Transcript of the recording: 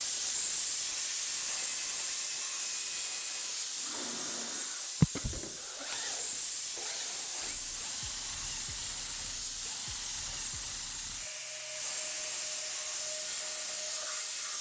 (no speech)